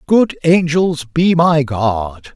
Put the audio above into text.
Good angels, be my guard.